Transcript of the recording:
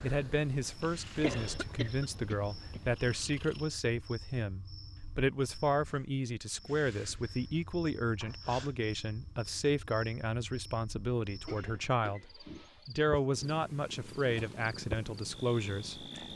It had been his first business to convince the girl that their secret was safe with him, but it was far from easy to square this with the equally urgent obligation of safeguarding Anna's responsibility toward her child. Darrow was not much afraid of accidental disclosures.